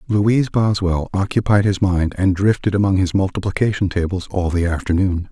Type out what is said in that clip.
Louise Boswell occupied his mind and drifted among his multiplication tables all the afternoon.